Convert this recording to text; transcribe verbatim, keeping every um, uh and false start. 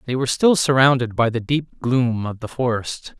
They were still surrounded by the deep gloom of the forest.